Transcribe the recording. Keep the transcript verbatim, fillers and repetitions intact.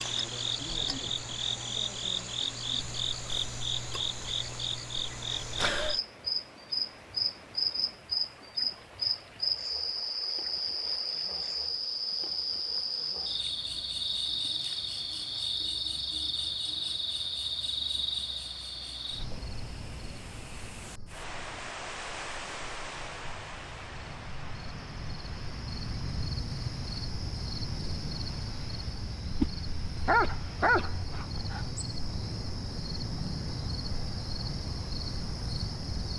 (no speech)